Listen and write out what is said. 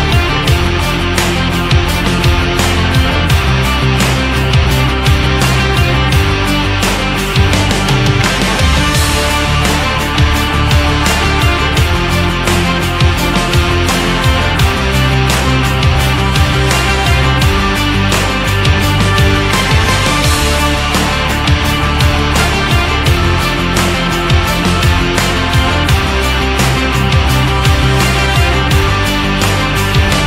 (no speech)